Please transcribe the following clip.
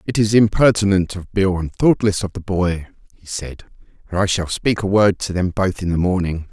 "It is impertinent of Bill and thoughtless of the boy," he said, "for I shall speak a word to them both in the morning."